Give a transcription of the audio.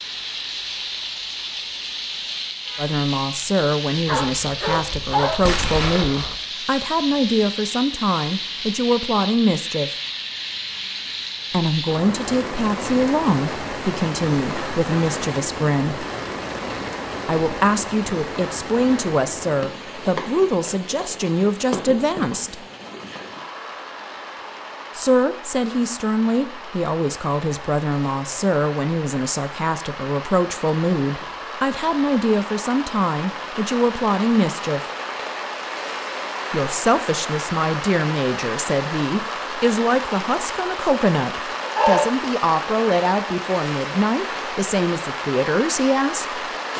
Brother-in-law, sir, when he was in a sarcastic or reproachful mood. I've had an idea for some time that you were plotting mischief. And I'm going to take Patsy along, he continued with a mischievous grin. I will ask you to explain to us, sir, the brutal suggestion you have just advanced. Sir, said he sternly, he always called his brother-in-law sir when he was in a sarcastic or reproachful mood, I've had an idea for some time that you were plotting mischief. Your selfishness, my dear Major, said he, is like the husk on a coconut. Doesn't the opera let out before midnight, the same as the theaters, he asked.